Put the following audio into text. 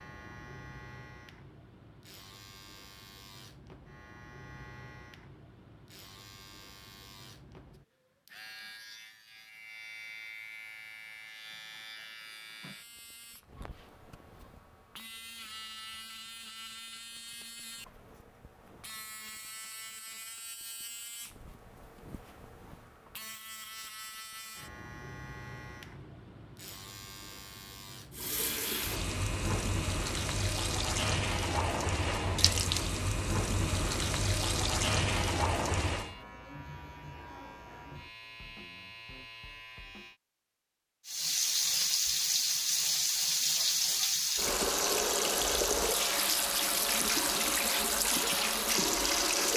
(no speech)